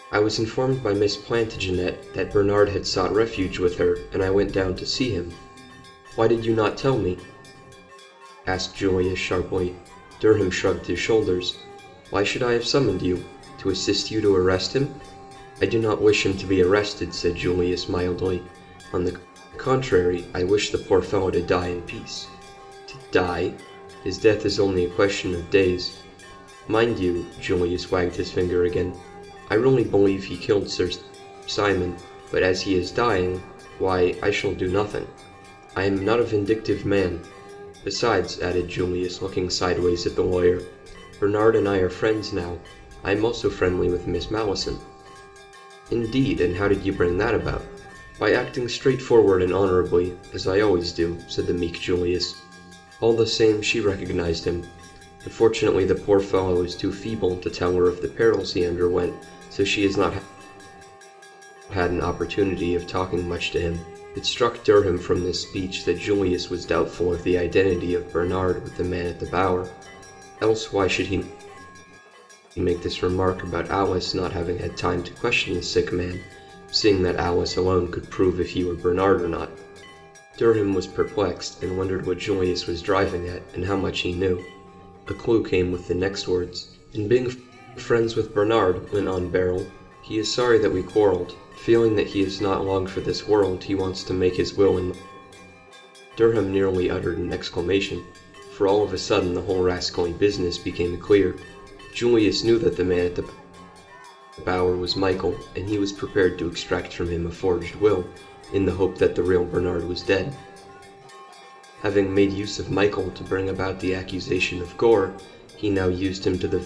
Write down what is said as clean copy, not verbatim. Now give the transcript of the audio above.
I was informed by Miss Plantagenet that Bernard had sought refuge with her, and I went down to see him. Why did you not tell me?" asked Julius sharply. Durham shrugged his shoulders. "Why should I have summoned you? To assist you to arrest him?" "I do not wish him to be arrested," said Julius mildly. "On the contrary, I wish the poor fellow to die in peace." "To die? His death is only a question of days." "Mind you," Julius wagged his finger again, "I really believe he killed Sir Simon, but as he is dying, why, I shall do nothing. I am not a vindictive man. Besides," added Julius, looking sideways at the lawyer, "Bernard and I are friends now. I am also friendly with Miss Malleson." "Indeed, and how did you bring that about?" "By acting straightforward and honorably, as I always do," said the meek Julius. All the same, she recognized him. Unfortunately, the poor fellow is too feeble to tell her of the perils he underwent, so she has not had an opportunity of talking much to him. It struck Durham from this speech that Julius was doubtful of the identity of Bernard with the man at the Bower. Else why should he make this remark about Alice not having had time to question the sick man, seeing that Alice alone could prove if he were Bernard or not? Durham was perplexed, and wondered what Julius was driving at, and how much he knew. A clue came with the next words. "In being friends with Bernard," went on Beryl, "he is sorry that we quarreled. Feeling that he is not long for this world, he wants to make his will in—" Durham nearly uttered an exclamation, for all of a sudden the whole rascally business became clear. Julius knew that the man at the Bower was Michael, and he was prepared to extract from him a forged will, in the hope that the real Bernard was dead. Having made use of Michael to bring about the accusation of Gore, he now used him to the